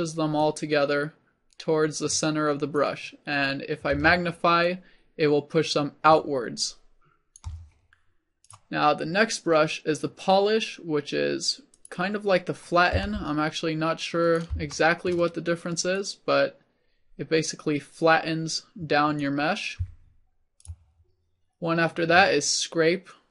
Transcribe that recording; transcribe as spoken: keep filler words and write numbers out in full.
them all together towards the center of the brush, and if I magnify, it will push them outwards. Now the next brush is the polish, which is kind of like the flatten. I'm actually not sure exactly what the difference is, but it basically flattens down your mesh. One after that is scrape,